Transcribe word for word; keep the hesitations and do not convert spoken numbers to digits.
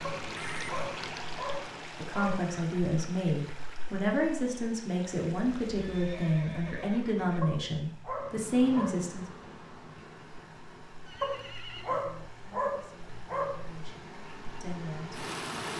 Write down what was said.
The complex idea is made whenever existence makes it one particular thing under any denomination, the same existence.